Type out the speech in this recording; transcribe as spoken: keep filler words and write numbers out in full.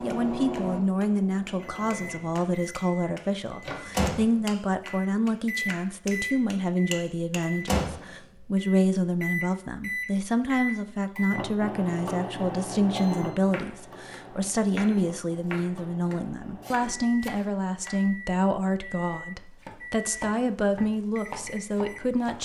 Yet when people, ignoring the natural causes of all that is called artificial, think that but for an unlucky chance they too might have enjoyed the advantages which raise other men above them, they sometimes affect not to recognize actual distinctions and abilities, or study enviously the means of annulling them. Lasting to everlasting, thou art God. That sky above me looks as though it could not